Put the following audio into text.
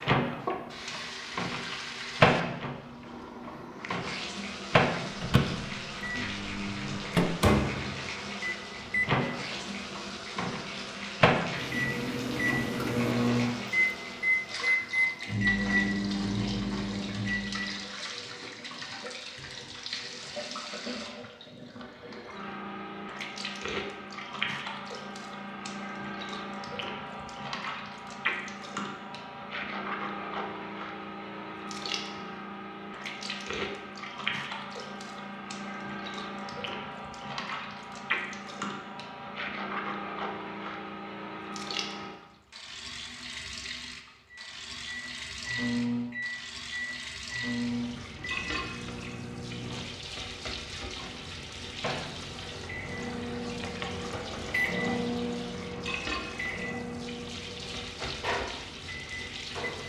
(no speech)